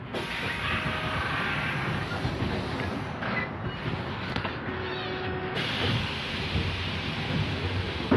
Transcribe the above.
(no speech)